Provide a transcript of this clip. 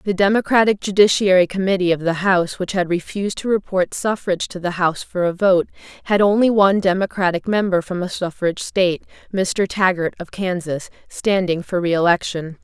The Democratic Judiciary Committee of the House, which had refused to report suffrage to the House for a vote, had only one Democratic member from a suffrage state, Mr. Taggart of Kansas, standing for re-election.